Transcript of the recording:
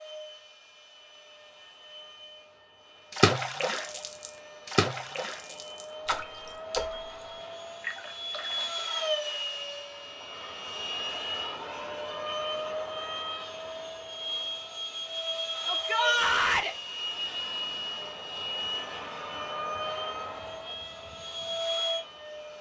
Oh, God!